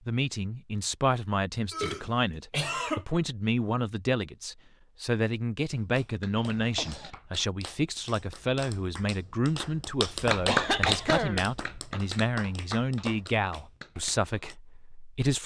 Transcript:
The meeting, in spite of my attempts to decline it, appointed me one of the delegates, so that in getting Baker the nomination, I shall be fixed like a fellow who has made a groomsman to a fellow and has cut him out and is marrying his own dear gal. Suffolk, it is